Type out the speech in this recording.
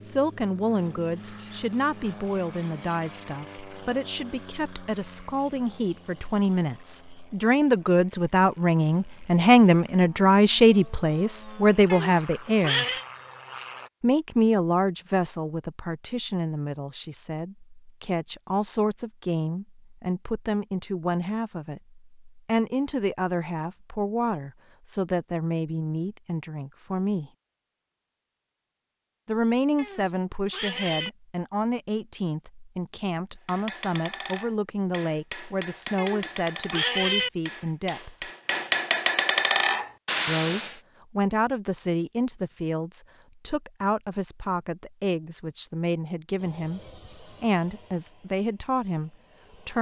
Silk and woolen goods should not be boiled in the dye stuff, but it should be kept at a scalding heat for 20 minutes. Drain the goods without wringing and hang them in a dry, shady place where they will have the air. "Make me a large vessel with a partition in the middle," she said. "Catch all sorts of game and put them into one half of it, and into the other half pour water, so that there may be meat and drink for me." The remaining 7 pushed ahead, and on the 18th encamped on the summit overlooking the lake, where the snow was said to be 40 feet in depth. Rose went out of the city into the fields, took out of his pocket the eggs which the maiden had given him, and, as they had taught him,